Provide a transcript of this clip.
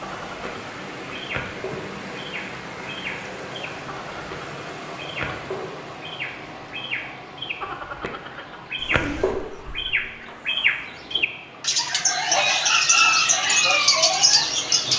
(no speech)